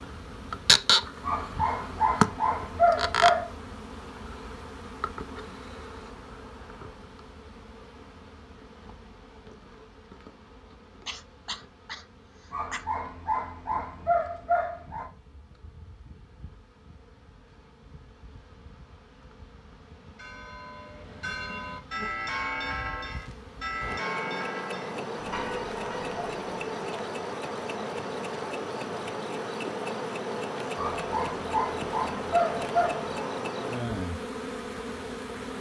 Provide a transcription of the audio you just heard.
(no speech)